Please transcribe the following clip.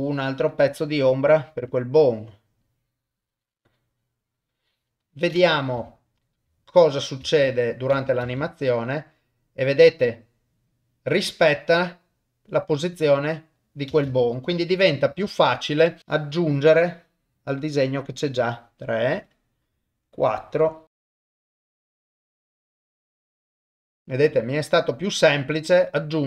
un altro pezzo di ombra per quel bone. Vediamo cosa succede durante l'animazione e vedete, rispetta la posizione di quel bone, quindi diventa più facile aggiungere al disegno che c'è già. 3, 4. Vedete, mi è stato più semplice aggiungere